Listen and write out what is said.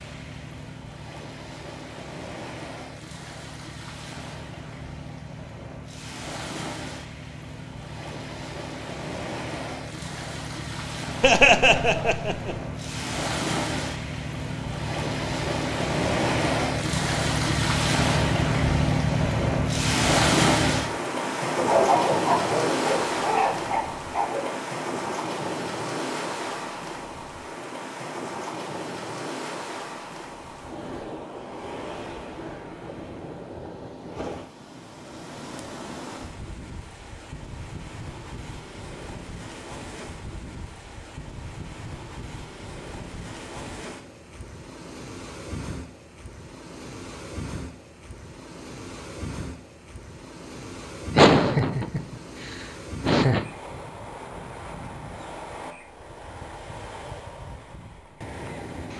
(no speech)